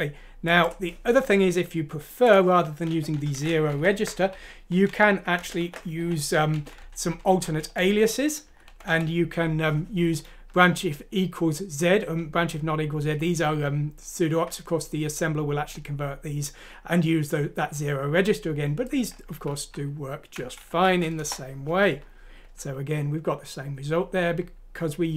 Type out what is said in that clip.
Okay. Now, the other thing is, if you prefer, rather than using the 0 register, you can actually use some alternate aliases, and you can use branch if equals Z and branch if not equals Z. These are pseudo ops. Of course, the assembler will actually convert these and use that 0 register again, but these, of course, do work just fine in the same way. So again, we've got the same result there because we